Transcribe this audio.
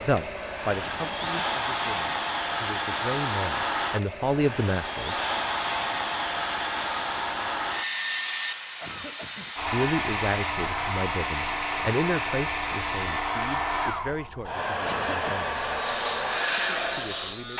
Thus, by the comfortableness of this woman, who was the grey mare, and the folly of the master, nearly eradicated from my bosom, and in their place was sown the seed, which very shortly produced my son. To which we may